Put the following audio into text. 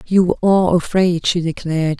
"You are afraid," she declared.